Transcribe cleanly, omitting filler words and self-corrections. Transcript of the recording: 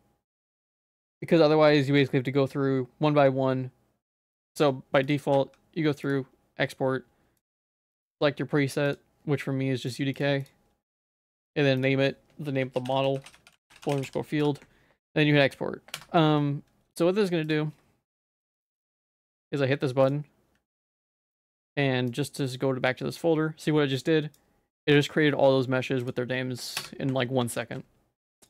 Because otherwise you basically have to go through one by one. So by default, you go through export, select your preset, which for me is just UDK, and then name it, the name of the model, _field, then you hit export. So what this is going to do is I hit this button, and just to go back to this folder, see what I just did? It just created all those meshes with their names in like 1 second.